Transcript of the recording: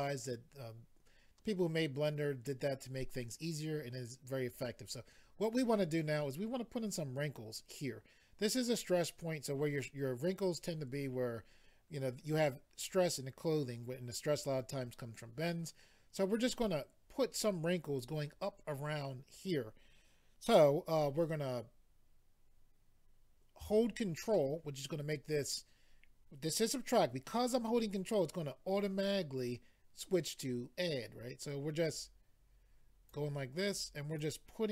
that people who made Blender did that to make things easier, and is very effective. So what we want to do now is we want to put in some wrinkles here. This is a stress point, so where your wrinkles tend to be where, you know, you have stress in the clothing, and the stress a lot of times comes from bends. So we're just going to put some wrinkles going up around here. So we're going to hold Control, which is going to make this is subtract. Because I'm holding Control, it's going to automatically switch to add, right? So we're just going like this, and we're just putting